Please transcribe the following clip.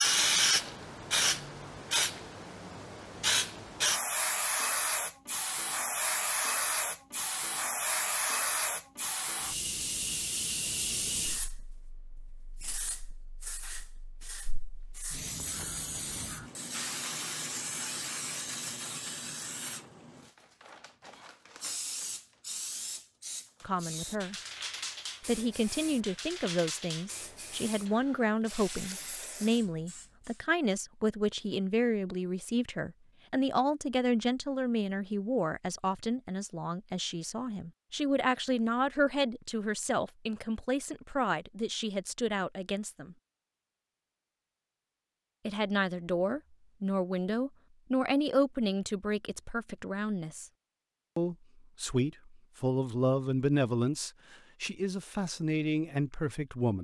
Common with her. That he continued to think of those things, she had one ground of hoping, namely, the kindness with which he invariably received her, and the altogether gentler manner he wore as often and as long as she saw him. She would actually nod her head to herself in complacent pride that she had stood out against them. It had neither door, nor window, nor any opening to break its perfect roundness. Sweet, full of love and benevolence, she is a fascinating and perfect woman.